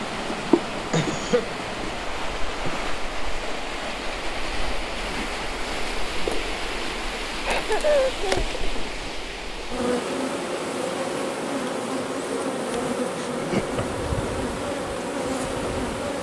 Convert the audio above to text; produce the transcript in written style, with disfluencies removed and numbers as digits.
(no speech)